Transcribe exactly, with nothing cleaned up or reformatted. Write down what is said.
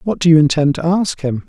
What do you intend to ask him?